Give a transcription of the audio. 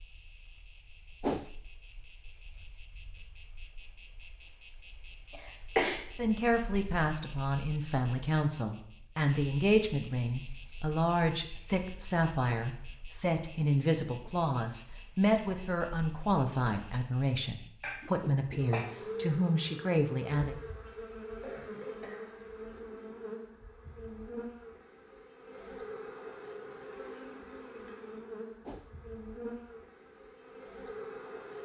Been carefully passed upon in family council, and the engagement ring, a large, thick sapphire set in invisible claws, met with her unqualified admiration. Putman appeared, to whom she gravely added,